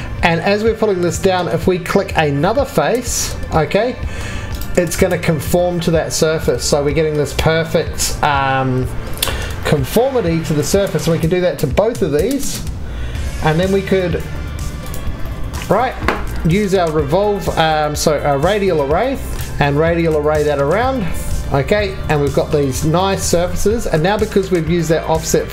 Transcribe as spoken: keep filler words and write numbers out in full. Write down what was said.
And as we're pulling this down, if we click another face, okay, it's going to conform to that surface. So we're getting this perfect um, conformity to the surface. And we can do that to both of these. And then we could, right, use our revolve, um, so a radial array, and radial array that around. Okay, and we've got these nice surfaces, and now because we've used that offset